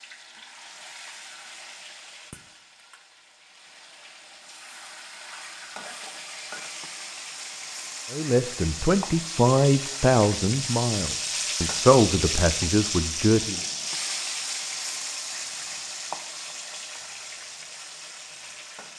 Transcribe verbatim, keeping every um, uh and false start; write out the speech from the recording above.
No less than twenty-five thousand miles. The souls of the passengers were dirty.